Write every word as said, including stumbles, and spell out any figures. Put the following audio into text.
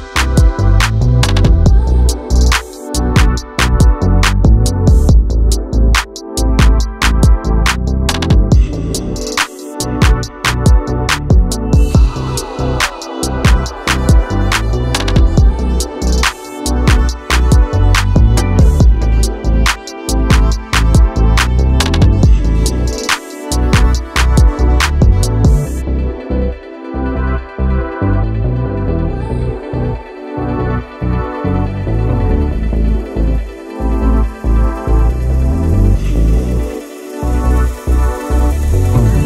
(no speech)